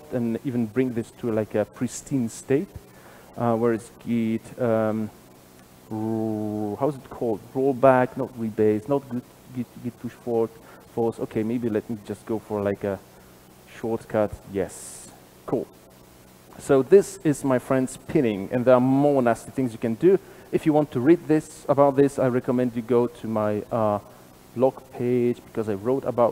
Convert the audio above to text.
and even bring this to like a pristine state. Where is Git? How's it called? Rollback, not rebase, not git push force. Okay, maybe let me just go for like a shortcut. Yes, cool. So this is, my friends, pinning, and there are more nasty things you can do. If you want to read about this, I recommend you go to my blog page, because I wrote about